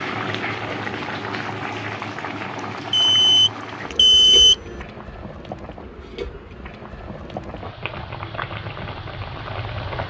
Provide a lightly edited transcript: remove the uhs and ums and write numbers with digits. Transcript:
(no speech)